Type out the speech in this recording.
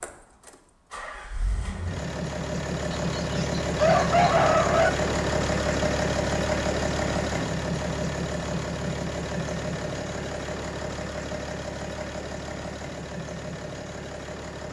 (no speech)